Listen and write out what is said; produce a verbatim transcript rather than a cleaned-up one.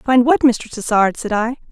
"Find what, Mister Tassard?" said I.